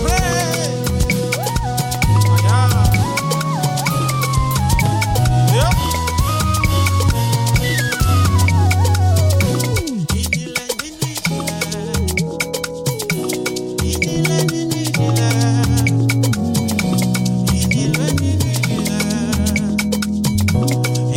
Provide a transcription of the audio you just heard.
(no speech)